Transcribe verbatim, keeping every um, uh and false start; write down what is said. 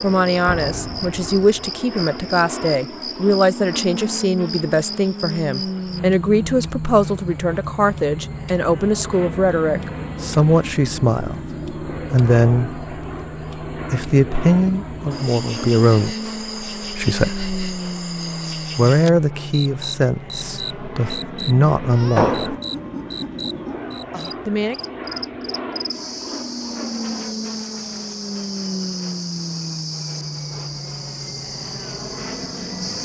Herminianus, much as he wished to keep him at Tagaste, realized that a change of scene would be the best thing for him, and agreed to his proposal to return to Carthage and open a school of rhetoric. Somewhat she smiled, and then, "If the opinion of mortals be erroneous," she said, "where'er the key of sense doth not unlock." Dominic?